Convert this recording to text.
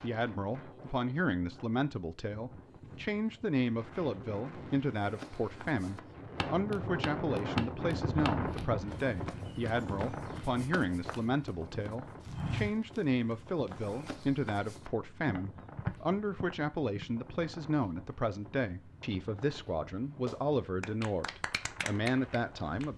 The Admiral, upon hearing this lamentable tale, changed the name of Philippeville into that of Port Famine, under which appellation the place is known at the present day. The Admiral, upon hearing this lamentable tale, changed the name of Philippeville into that of Port Famine, under which appellation the place is known at the present day. Chief of this squadron was Oliver de Noort, a man at that time of